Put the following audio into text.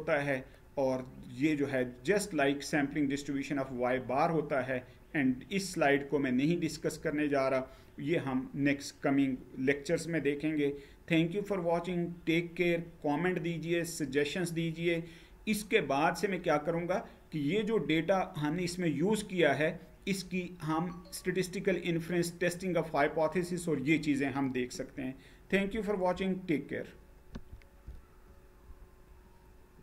होता है, और ये जो है just like sampling distribution of Y बार होता है। एंड इस स्लाइड को मैं नहीं डिस्कस करने जा रहा, ये हम नेक्स्ट कमिंग लेक्चर्स में देखेंगे। Thank you for watching, take care. Comment दीजिए, सजेशंस दीजिए। इसके बाद से मैं क्या करूँगा कि ये जो डेटा हमने इसमें यूज़ किया है इसकी हम statistical inference, testing of hypothesis और ये चीज़ें हम देख सकते हैं। Thank you for watching, take care.